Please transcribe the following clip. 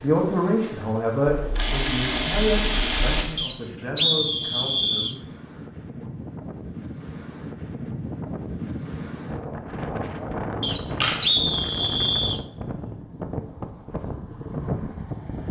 The alteration, however, is the entire expression of the general countenance